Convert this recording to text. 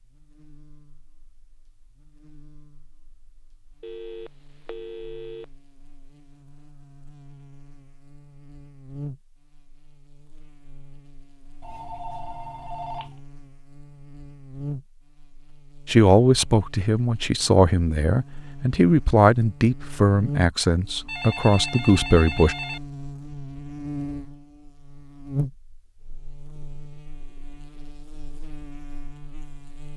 She always spoke to him when she saw him there, and he replied in deep, firm accents across the gooseberry bush.